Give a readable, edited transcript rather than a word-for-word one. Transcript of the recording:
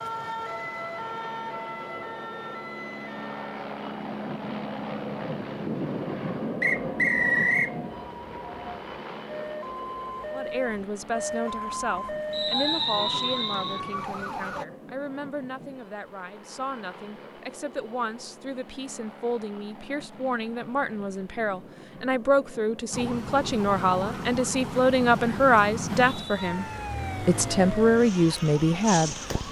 Errand was best known to herself, and in the hall she and Marvel came to an encounter. I remember nothing of that ride, saw nothing, except that once, through the peace enfolding me, pierced warning that Martin was in peril, and I broke through to see him clutching Norhala, and to see floating up in her eyes death for him. Its temporary use may be had,